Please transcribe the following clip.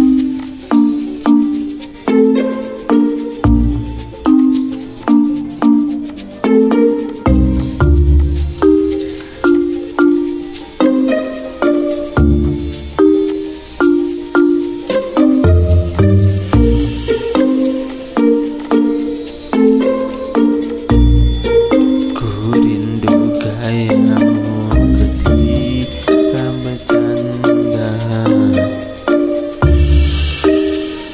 (no speech)